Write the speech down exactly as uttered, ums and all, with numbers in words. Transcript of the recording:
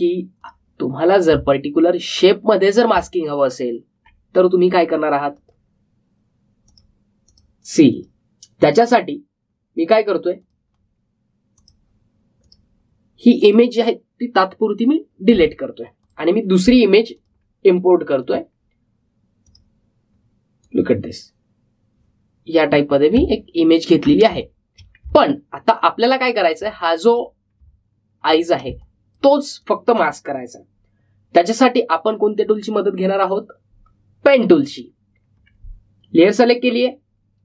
की तुम्हाला जर पर्टिक्युलर शेपमध्ये जर मास्किंग हवं असेल तर तुम्ही काय करणार आहात, सी त्याच्यासाठी मी काय करतोय, ही इमेज जी आहे ती तात्पुरती मी डिलीट करतोय आणि मी दुसरी इमेज इम्पोर्ट करतोय. लुक एट दिस, या टाइप मध्ये मी एक इमेज घेतलेली आहे. पण आता आपल्याला काय करायचंय, हा जो आईज आहे तोच फक्त मास्क करायचा. त्याच्यासाठी आपण कोणत्या टूलची मदत घेणार आहोत, पेन टूलची. लेयर सिलेक्ट केली आहे,